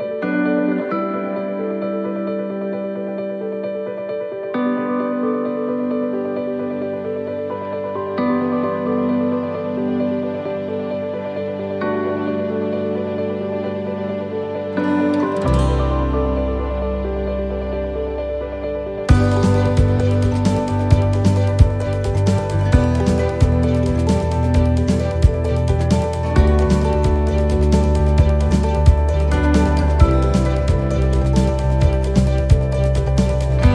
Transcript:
(no speech)